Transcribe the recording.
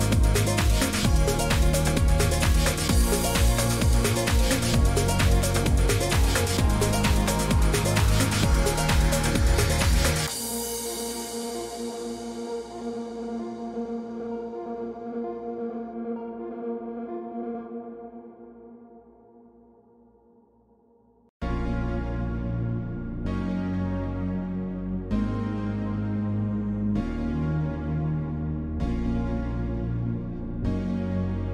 (no speech)